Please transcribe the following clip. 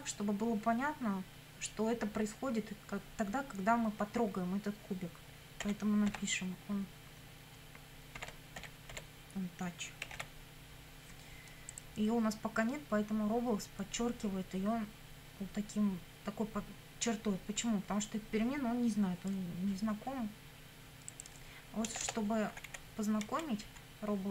чтобы было понятно, что это происходит тогда, когда мы потрогаем этот кубик. Поэтому напишем on touch. Ее у нас пока нет, поэтому Roblox подчеркивает ее вот такой чертой. Почему? Потому что эту перемену он не знает, он не знаком. Вот чтобы познакомить Roblox